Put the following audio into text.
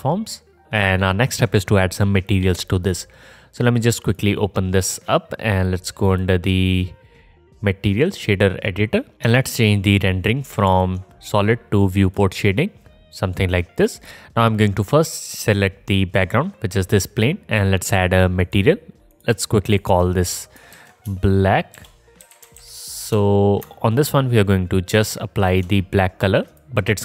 forms. And our next step is to add some materials to this. So let me just quickly open this up and let's go under the materials shader editor and let's change the rendering from solid to viewport shading, something like this. Now I'm going to first select the background, which is this plane, and let's add a material. Let's quickly call this black. So on this one, we are going to just apply the black color, but it's